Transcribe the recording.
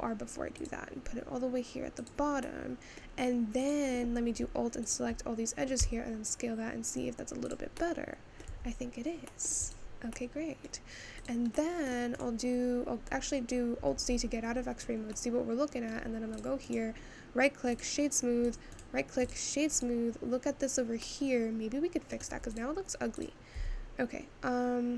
or before I do that, and put it all the way here at the bottom, and then let me do Alt and select all these edges here and then scale that and see if that's a little bit better. I think it is. Okay, great. And then I'll actually do Alt-C to get out of X-ray mode, see what we're looking at, and then I'm gonna go here, right-click, shade smooth, right-click, shade smooth, look at this over here. Maybe we could fix that because now it looks ugly. Okay,